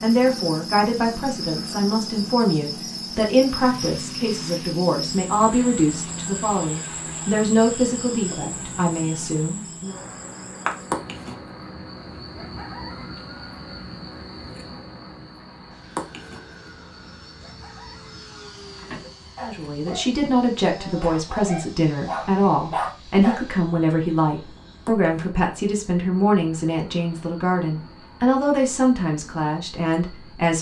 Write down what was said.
and therefore, guided by precedents, I must inform you that in practice, cases of divorce may all be reduced to the following. There is no physical defect, I may assume. Casually, that she did not object to the boy's presence at dinner at all, and he could come whenever he liked. Programmed for Patsy to spend her mornings in Aunt Jane's little garden, and although they sometimes clashed, and, as